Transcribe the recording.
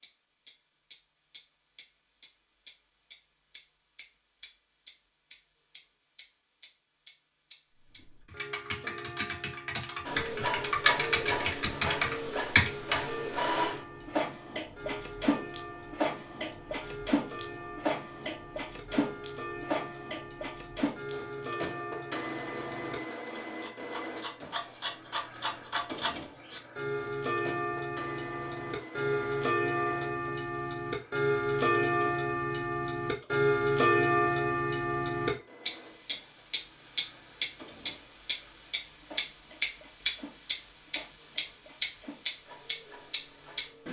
(no speech)